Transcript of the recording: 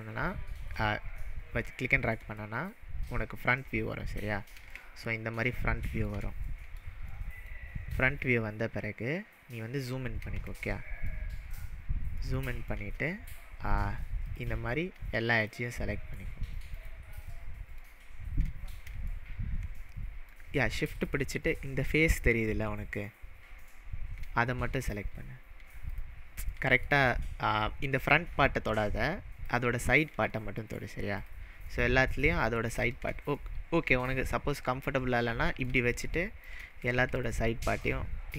பண்ணனா வச்சு click and track பண்ணனா உனக்கு ஃப்ரண்ட் வியூ வரும் சரியா. ஸோ இந்த மாதிரி ஃப்ரண்ட் வியூ வரும். ஃப்ரண்ட் வியூ வந்த பிறகு நீ வந்து ஜூம் இன் பண்ணிக்கோ. ஓகே, ஜூம் இன் பண்ணிவிட்டு இந்த மாதிரி எல்லா எட்ஜையும் செலக்ட் பண்ணிக்கோ. ஷிஃப்ட் பிடிச்சிட்டு இந்த ஃபேஸ் தெரியுதுல்ல உனக்கு, அதை மட்டும் செலக்ட் பண்ணு. கரெக்டாக இந்த ஃப்ரண்ட் பார்ட்டை தொடாத, அதோட சைட் பார்ட்டை மட்டும் தொடு சரியா. ஸோ எல்லாத்துலேயும் அதோட சைட் பார்ட் ஓகே. உனக்கு சப்போஸ் கம்ஃபர்டபுளாக இல்லைன்னா இப்படி வச்சுட்டு எல்லாத்தோட சைட் பார்ட்டையும்